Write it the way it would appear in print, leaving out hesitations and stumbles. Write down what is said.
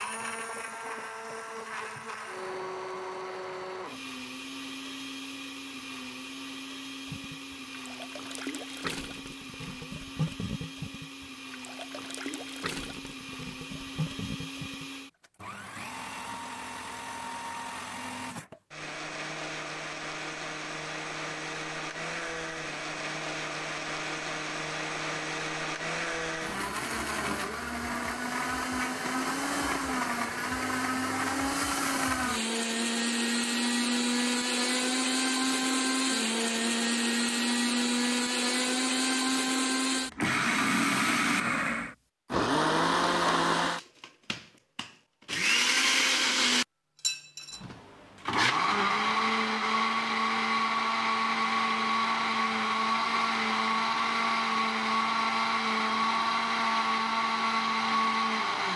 (no speech)